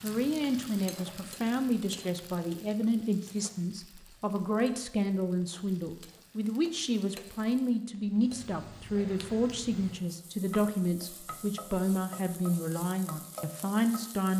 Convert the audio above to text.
Marie Antoinette was profoundly distressed by the evident existence of a great scandal and swindle, with which she was plainly to be mixed up through the forged signatures to the documents which Boehmer had been relying on. The finest diamond